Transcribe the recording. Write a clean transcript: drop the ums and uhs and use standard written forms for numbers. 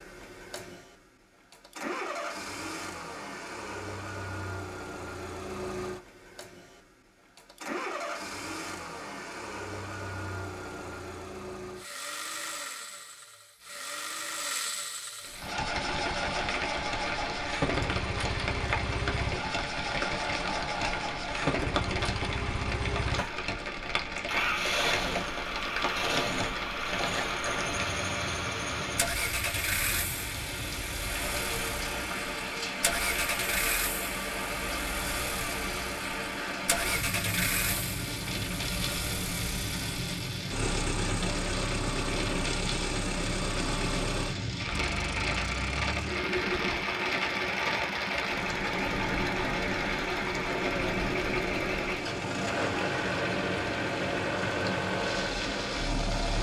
(no speech)